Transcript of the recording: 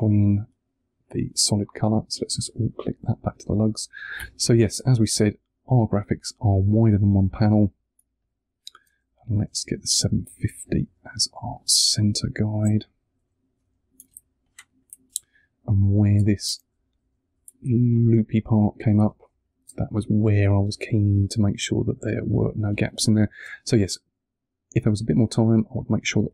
between the solid colour. So let's just alt click that back to the lugs. So yes, as we said, our graphics are wider than one panel. And let's get the 750 as our centre guide. And where this loopy part came up, that was where I was keen to make sure that there were no gaps in there. So yes, if there was a bit more time, I would make sure that